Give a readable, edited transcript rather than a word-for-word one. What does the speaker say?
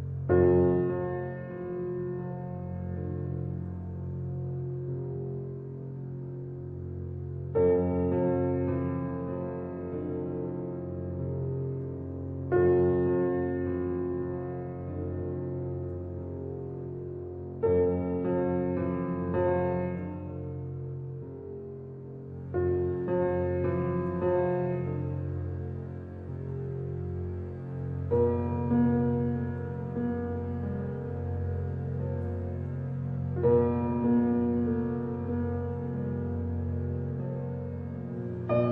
(no speech)